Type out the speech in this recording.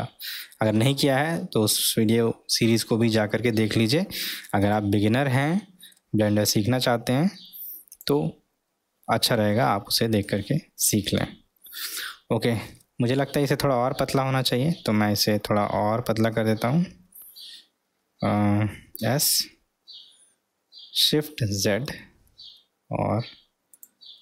अगर नहीं किया है तो उस वीडियो सीरीज़ को भी जा कर के देख लीजिए। अगर आप बिगिनर हैं, ब्लेंडर सीखना चाहते हैं तो अच्छा रहेगा आप उसे देख कर के सीख लें। ओके, मुझे लगता है इसे थोड़ा और पतला होना चाहिए, तो मैं इसे थोड़ा और पतला कर देता हूँ। S Shift Z और